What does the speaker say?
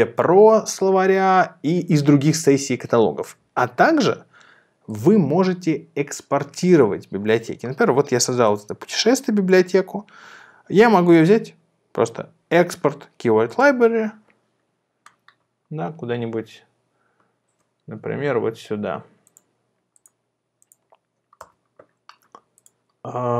Pro словаря и из других сессий каталогов. А также вы можете экспортировать библиотеки. Например, вот я создал это путешествие библиотеку. Я могу ее взять, просто экспорт Keyword Library, да, куда-нибудь, например, вот сюда.